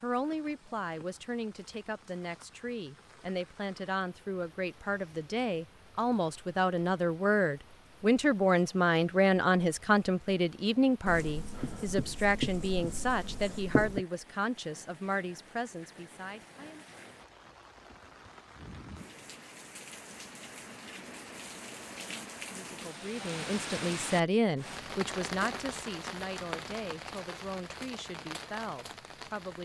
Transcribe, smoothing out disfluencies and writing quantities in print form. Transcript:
Her only reply was turning to take up the next tree, and they planted on through a great part of the day, almost without another word. Winterbourne's mind ran on his contemplated evening party, his abstraction being such that he hardly was conscious of Marty's presence beside him. Musical breathing instantly set in, which was not to cease night or day till the grown tree should be felled, probably